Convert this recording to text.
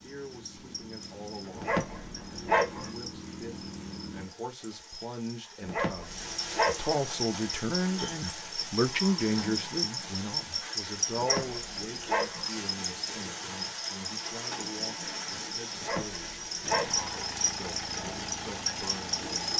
Fear was sweeping us all along. Whips bit and horses plunged and tugged. The tall soldier turned and, lurching dangerously, went on. It was a dull, weight-like feeling in his stomach when he tried to walk his head slowly. His throat burned.